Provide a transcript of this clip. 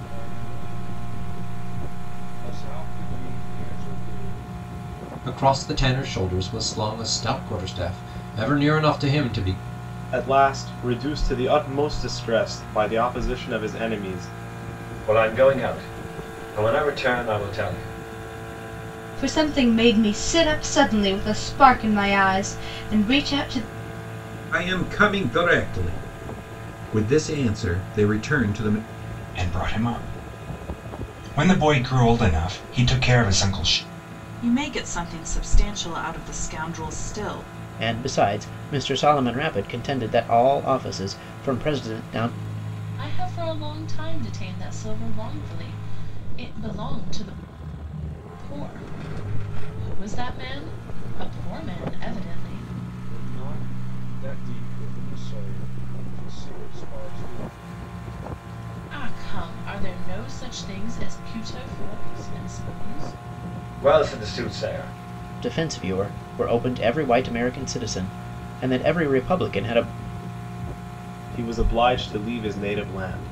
Across the tanner's shoulders was slung a stout quarterstaff, ever near enough to him to be at last reduced to the utmost distress by the opposition of his enemies. Well, I'm going out, and when I return I will tell you. For something made me sit up suddenly with a spark in my eyes and reach out to... I am coming directly. With this answer, they returned to the... and brought him up. When the boy grew old enough, he took care of his uncle's... You may get something substantial out of the scoundrels still. And besides, Mr. Solomon Rapid contended that all offices, from president down... I have for a long time detained that silver wrongfully. It belonged to the poor. Who was that man? A poor man, evidently. Not that deep within the soul to see as far as... Ah, come, are there no such things as pewter forks and spoons? Well, for the soothsayer. Defense viewer were open to every white American citizen, and that every Republican had a... He was obliged to leave his native land.